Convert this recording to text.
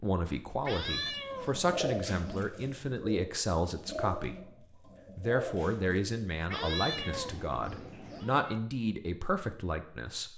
one of equality, for such an exemplar infinitely excels its copy. Therefore there is in man a likeness to God, not indeed a perfect likeness,